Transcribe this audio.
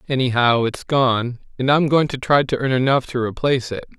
Anyhow, it's gone, and I'm going to try to earn enough to replace it.